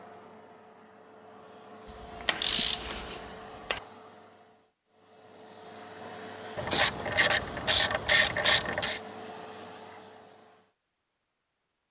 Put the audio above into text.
(no speech)